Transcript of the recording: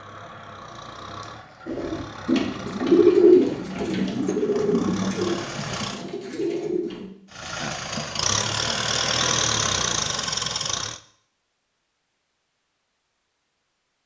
(no speech)